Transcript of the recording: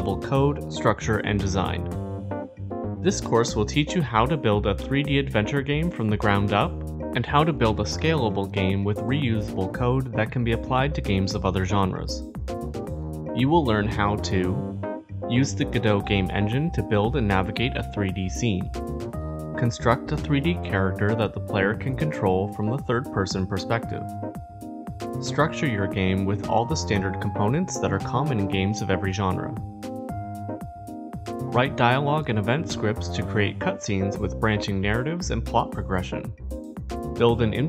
Code, Structure, and Design. This course will teach you how to build a 3D adventure game from the ground up, and how to build a scalable game with reusable code that can be applied to games of other genres. You will learn how to use the Godot game engine to build and navigate a 3D scene, construct a 3D character that the player can control from the third-person perspective, structure your game with all the standard components that are common in games of every genre, write dialogue and event scripts to create cutscenes with branching narratives and plot progression, build an